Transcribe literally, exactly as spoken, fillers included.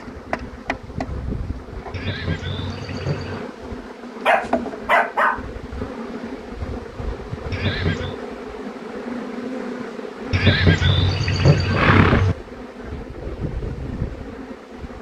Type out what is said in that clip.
(no speech)